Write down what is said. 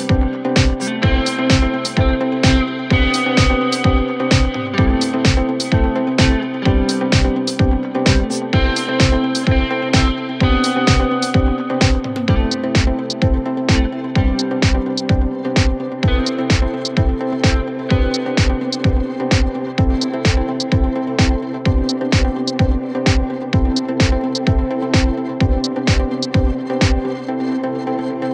(no speech)